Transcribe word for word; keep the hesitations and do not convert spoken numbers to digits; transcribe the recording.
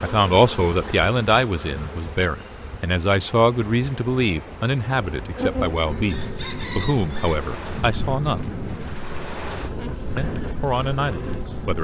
I found also that the island I was in was barren, and, as I saw good reason to believe, uninhabited except by wild beasts, of whom, however, I saw none. I or on an island, whether